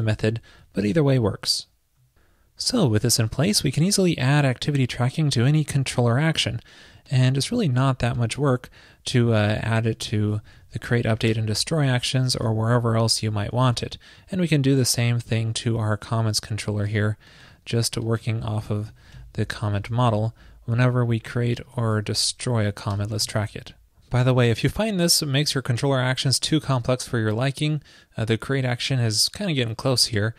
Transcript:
method, but either way works. So with this in place, we can easily add activity tracking to any controller action, and it's really not that much work to add it to the create, update, and destroy actions or wherever else you might want it. And we can do the same thing to our comments controller here, just working off of the comment model. Whenever we create or destroy a comment, let's track it. By the way, if you find this makes your controller actions too complex for your liking, the create action is kind of getting close here.